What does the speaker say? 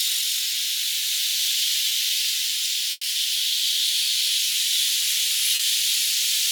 (no speech)